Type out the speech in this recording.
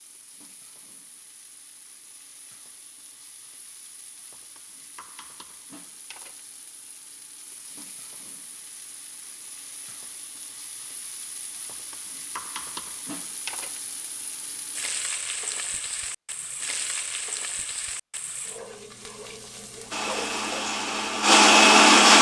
(no speech)